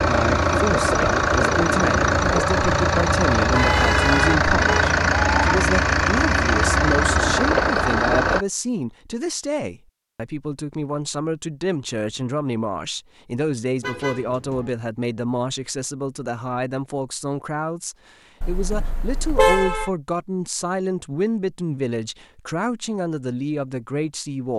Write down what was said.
My foresight was intact, as depicted by Tenya in the cartoons in college. She was the loveliest, most shapely thing I have ever seen, to this day. My people took me one summer to Dymchurch in Romney Marsh. In those days before the automobile had made the marsh accessible to the Hythe and Folkestone crowds, it was a little old, forgotten, silent, wind-bitten village crouching under the lee of the great sea wall.